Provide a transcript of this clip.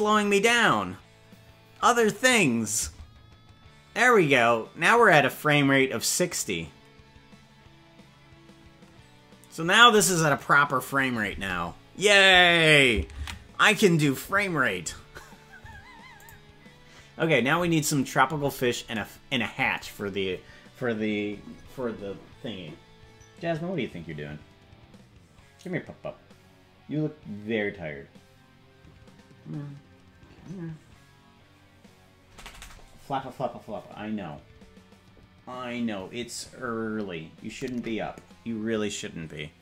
slowing me down. Other things. There we go. Now we're at a frame rate of 60. So now this is at a proper frame rate now. Yay! I can do frame rate. Okay, now we need some tropical fish and a hatch for the thingy. Jasmine, what do you think you're doing? Come here, Pup. You look very tired. Come here. Flappa. I know. It's early. You shouldn't be up. You really shouldn't be.